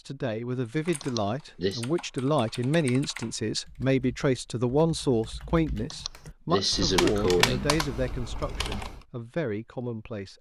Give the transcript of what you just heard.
today with a vivid delight, and which delight in many instances may be traced to the one source, quaintness, much before in the days of their construction, a very commonplace